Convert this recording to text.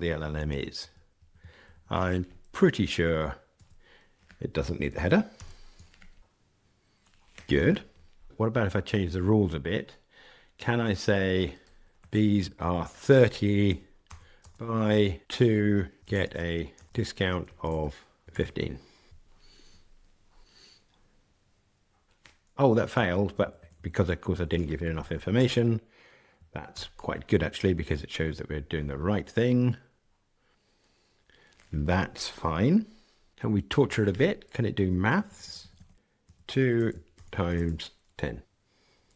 the LLM is. I'm pretty sure it doesn't need the header. Good. What about if I change the rules a bit? Can I say these are 30, buy 2, get a discount of 15? Oh, that failed, but because of course I didn't give it enough information. That's quite good actually, because it shows that we're doing the right thing. That's fine. Can we torture it a bit? Can it do maths? 2 times 10.